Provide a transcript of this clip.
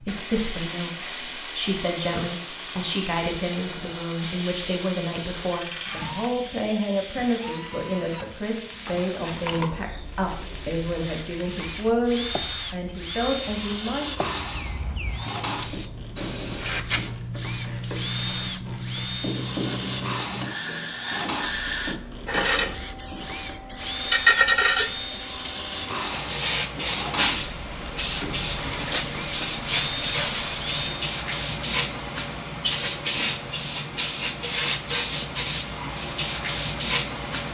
"It's this way, Nils," she said gently, as she guided him into the room in which they were the night before. The whole Playhanger premises were in a suppressed state of being packed up. Avery had given his word, and he felt as he might.